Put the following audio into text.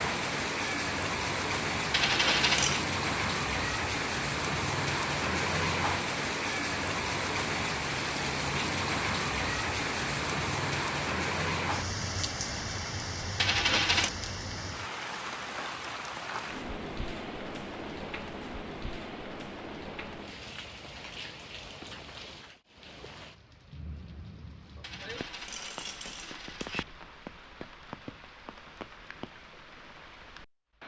(no speech)